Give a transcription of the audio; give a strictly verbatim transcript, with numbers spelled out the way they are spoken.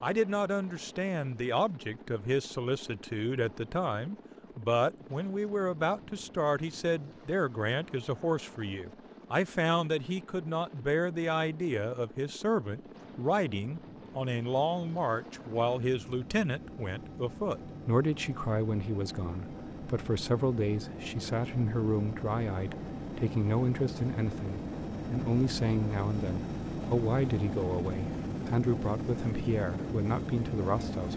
I did not understand the object of his solicitude at the time, but when we were about to start, he said, "There, Grant, is a horse for you." I found that he could not bear the idea of his servant riding on a long march while his lieutenant went afoot. Nor did she cry when he was gone, but for several days she sat in her room dry-eyed, taking no interest in anything, and only saying now and then, "Oh, why did he go away?" Andrew brought with him Pierre, who had not been to the Rostovs